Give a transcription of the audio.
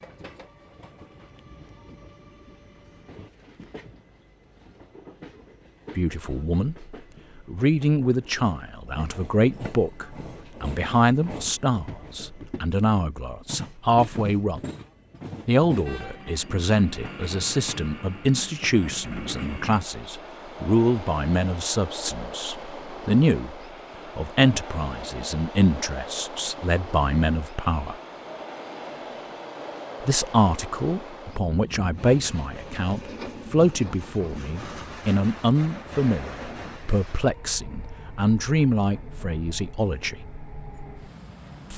Beautiful woman reading with a child out of a great book, and behind them are stars and an hourglass halfway run. The old order is presented as a system of institutions and classes ruled by men of substance, the new of enterprises and interests led by men of power. This article, upon which I base my account, floated before me in an unfamiliar, perplexing and dreamlike phraseology.